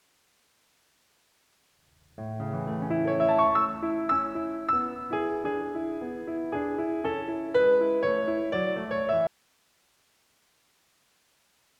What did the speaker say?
(no speech)